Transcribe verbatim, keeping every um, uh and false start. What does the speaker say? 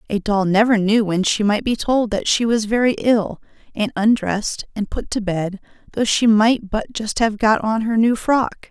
A doll never knew when she might be told that she was very ill, and undressed and put to bed, though she might but just have got on her new frock.